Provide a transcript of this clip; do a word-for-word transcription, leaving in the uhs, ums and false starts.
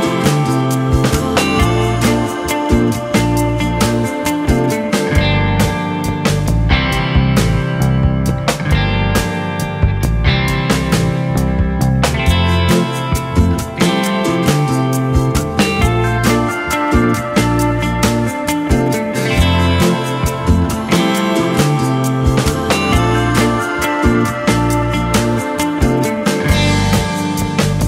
(no speech)